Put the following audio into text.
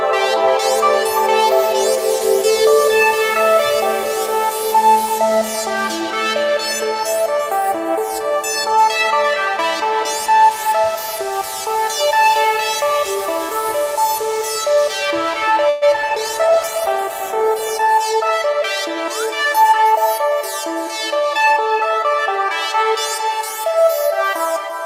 (no speech)